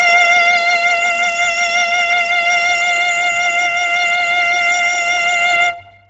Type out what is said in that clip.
(no speech)